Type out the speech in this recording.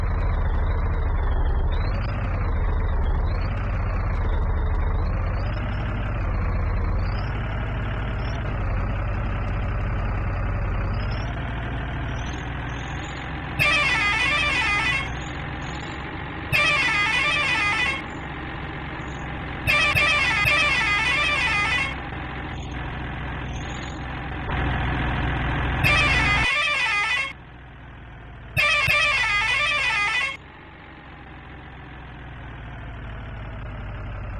(no speech)